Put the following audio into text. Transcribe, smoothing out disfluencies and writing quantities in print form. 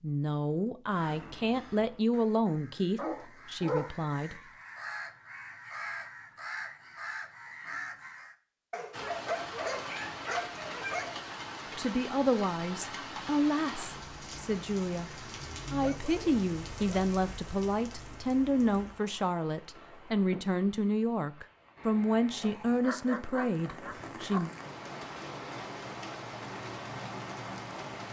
"No, I can't let you alone, Keith," she replied. "To be otherwise, alas," said Julia. "I pity you." He then left a polite, tender note for Charlotte and returned to New York, from whence she earnestly prayed she